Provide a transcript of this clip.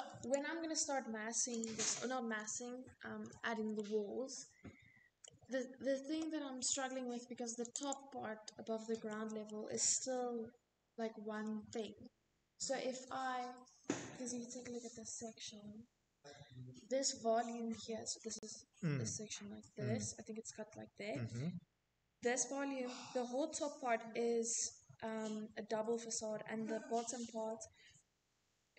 when I'm going to start massing this, or not massing, adding the walls, the thing that I'm struggling with, because the top part above the ground level is still like one thing. So because if you take a look at this section, this volume here, so this is this section like this, I think it's cut like that. This volume, the whole top part is a double facade, and the bottom part